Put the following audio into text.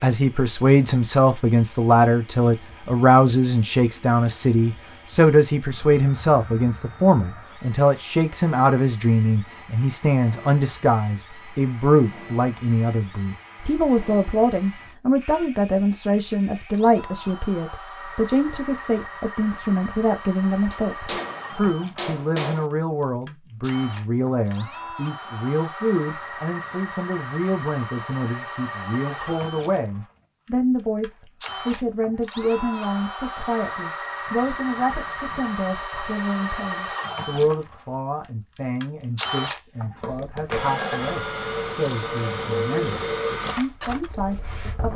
as he persuades himself against the latter till it arouses and shakes down a city, so does he persuade himself against the former until it shakes him out of his dreaming and he stands undisguised, a brute like any other brute. People were still applauding, and redoubled their demonstration of delight as she appeared, but Jane took a seat at the instrument without giving them a thought. True, she lives in a real world, breathes real air, eats real food, and then sleeps under real blankets in order to keep real cold away. Then the voice, which had rendered the opening lines so quietly, rose in a rapid crescendo of quivering tone. The world of claw and fang and fist and club has passed away, so is the memory. And then sighed, of